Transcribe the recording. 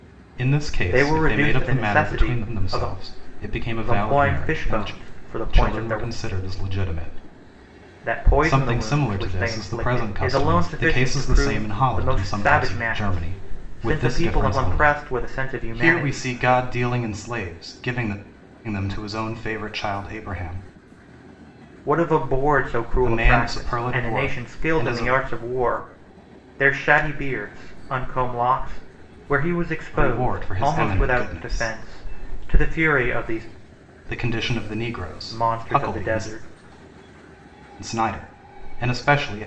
In this case, if they made up the matter between themselves, it became a valid marriage, and the children were considered as legitimate. Something similar to this is the present custom. The case is the same in Holland and some parts of Germany, with this difference only. Here we see God dealing in slaves, giving them to his own favorite child Abraham. Would have abhorred so cruel a practice, and a nation skilled in the arts of war. Their shaggy beards, uncombed locks, where he was exposed, almost without defense, to the fury of these the condition of the Negroes, monsters of the desert, and Snyder, and especially